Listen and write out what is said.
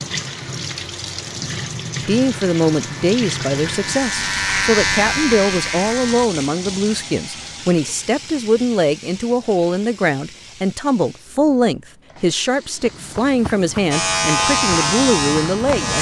being for the moment dazed by their success, so that Captain Bill was all alone among the Blueskins when he stepped his wooden leg into a hole in the ground and tumbled full length, his sharp stick flying from his hand and pricking the Boolooroo in the leg.